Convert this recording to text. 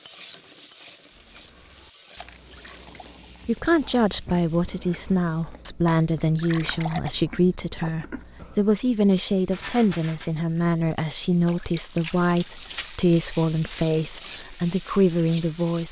You can't judge by what it is now. It's blander than usual as she greeted her. There was even a shade of tenderness in her manner as she noticed the white, tear-swollen face and the quiver in the voice.